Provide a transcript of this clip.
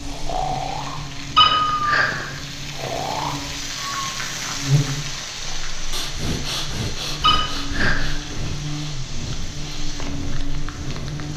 (no speech)